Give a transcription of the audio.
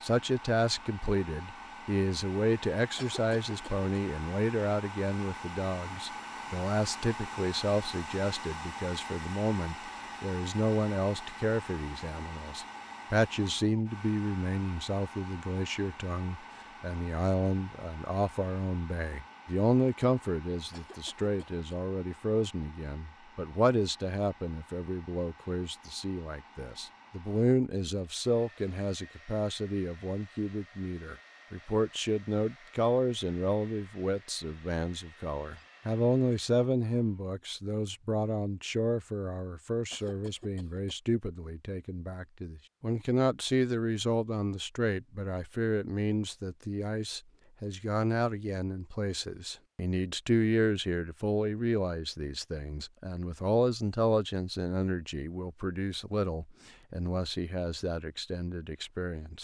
Such a task completed, he is away to exercise his pony and later out again with the dogs, the last typically self-suggested because for the moment there is no one else to care for these animals. Patches seem to be remaining south of the glacier tongue and the island and off our own bay. The only comfort is that the strait is already frozen again, but what is to happen if every blow clears the sea like this? The balloon is of silk and has a capacity of 1 cubic meter. Reports should note colors and relative widths of bands of color. Have only 7 hymn books, those brought on shore for our first service being very stupidly taken back to the... One cannot see the result on the strait, but I fear it means that the ice has gone out again in places. He needs 2 years here to fully realize these things, and with all his intelligence and energy will produce little unless he has that extended experience.